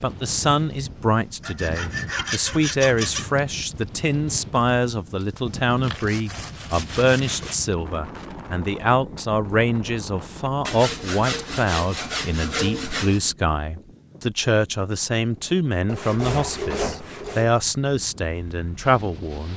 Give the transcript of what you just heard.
But the sun is bright to-day, the sweet air is fresh, the tin spires of the little town of Brieg are burnished silver, and the Alps are ranges of far-off white cloud in a deep blue sky. At the church are the same two men from the hospice. They are snow-stained and travel-worn,